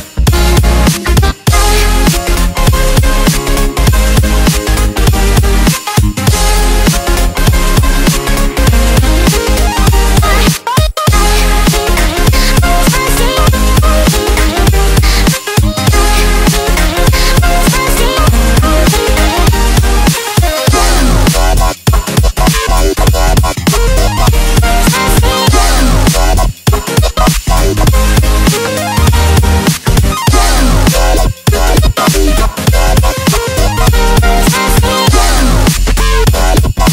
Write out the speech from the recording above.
(no speech)